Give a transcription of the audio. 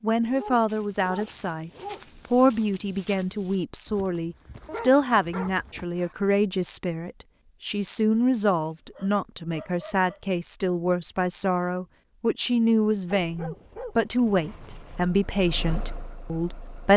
When her father was out of sight, poor Beauty began to weep sorely. Still having naturally a courageous spirit, she soon resolved not to make her sad case still worse by sorrow, which she knew was vain, but to wait and be patient. But